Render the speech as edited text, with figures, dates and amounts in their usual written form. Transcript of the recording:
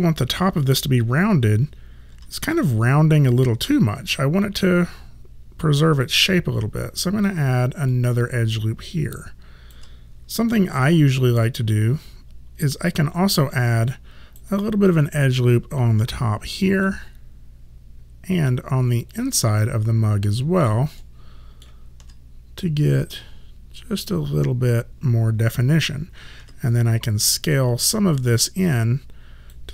I want the top of this to be rounded. It's kind of rounding a little too much. I want it to preserve its shape a little bit. So I'm going to add another edge loop here. Something I usually like to do is I can also add a little bit of an edge loop on the top here and on the inside of the mug as well to get just a little bit more definition. And then I can scale some of this in